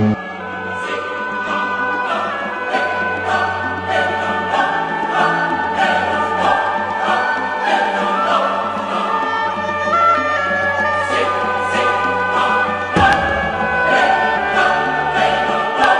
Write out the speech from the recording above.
(no speech)